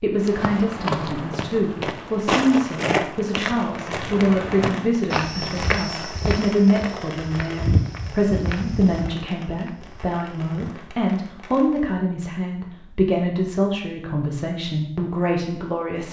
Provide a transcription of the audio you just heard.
It was a clandestine sentence too, for so-and-so was a child, although a frequent visitor at their house, had never met Quadling there. Presently the manager came back, bowing low, and, holding the card in his hand, began a desultory conversation. "Great and glorious!"